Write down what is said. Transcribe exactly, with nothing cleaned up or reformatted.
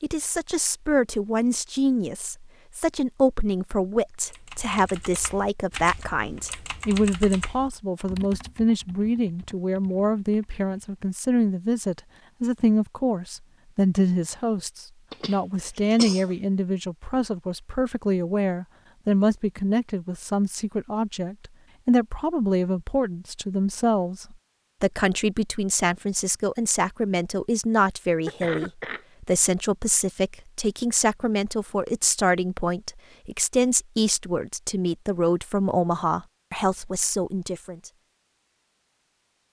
It is such a spur to one's genius, such an opening for wit, to have a dislike of that kind. It would have been impossible for the most finished breeding to wear more of the appearance of considering the visit as a thing of course than did his hosts, notwithstanding every individual present was perfectly aware that it must be connected with some secret object, and that probably of importance to themselves. The country between San Francisco and Sacramento is not very hilly. The Central Pacific, taking Sacramento for its starting point, extends eastward to meet the road from Omaha. Her health was so indifferent.